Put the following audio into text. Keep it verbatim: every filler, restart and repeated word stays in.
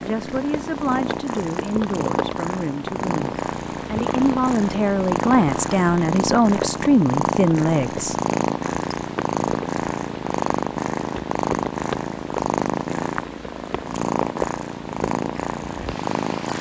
just what he is obliged to do indoors from room to room, and he involuntarily glanced down at his own extremely thin legs.